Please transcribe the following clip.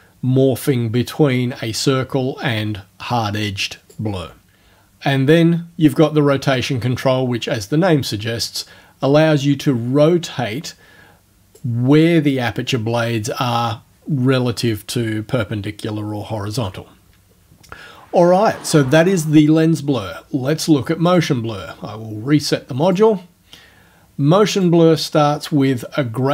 morphing between a circle and hard-edged blur. And then you've got the rotation control, which, as the name suggests, allows you to rotate where the aperture blades are relative to perpendicular or horizontal. All right, so that is the lens blur. Let's look at motion blur. I will reset the module. Motion blur starts with a